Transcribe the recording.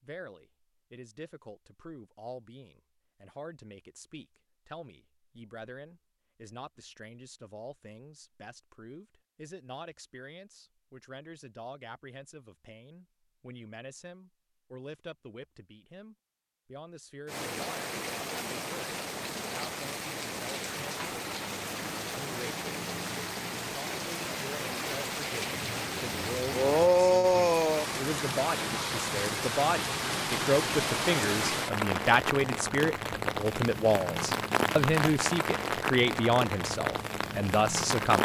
Verily, it is difficult to prove all being, and hard to make it speak. Tell me, ye brethren, is not the strangest of all things best proved? Is it not experience which renders a dog apprehensive of pain, when you menace him, or lift up the whip to beat him? Beyond the sphere of the It was the body, she stared at the body. It groped with the fingers of the infatuated spirit ultimate walls of him who seeketh create beyond himself, and thus succumb.